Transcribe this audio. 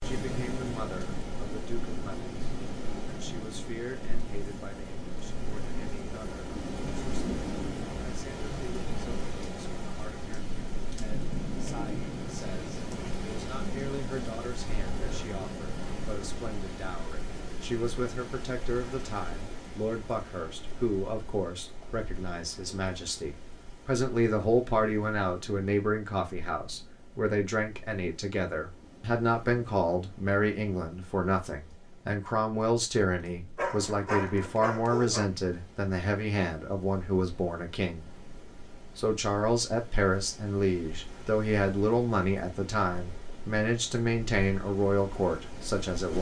She became the mother of the Duke of Lemons, and she was feared and hated by the English more than any other of the kings who slept. Alexander pleaded his own case with the heart of Mary, and sighing says, it was not merely her daughter's hand that she offered, but a splendid dowry. She was with her protector of the time, Lord Buckhurst, who, of course, recognized his majesty. Presently the whole party went out to a neighboring coffee-house, where they drank and ate together. It had not been called Merry England for nothing, and Cromwell's tyranny was likely to be far more resented than the heavy hand of one who was born a king. So Charles at Paris and Liege, though he had little money at the time, managed to maintain a royal court such as it was.